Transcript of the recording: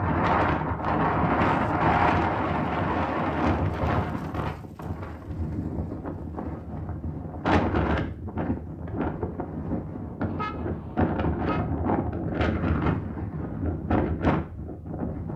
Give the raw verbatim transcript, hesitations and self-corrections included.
(no speech)